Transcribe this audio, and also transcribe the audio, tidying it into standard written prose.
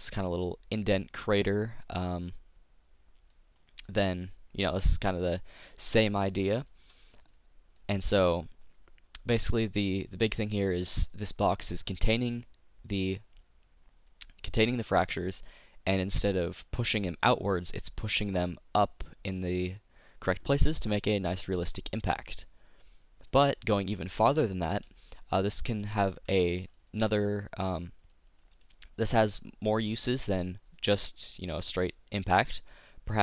kind of little indent crater, then this is kind of the same idea. And so basically the big thing here is this box is containing the fractures, and instead of pushing them outwards, it's pushing them up in the correct places to make a nice realistic impact. But going even farther than that, this can have another this has more uses than just a straight impact.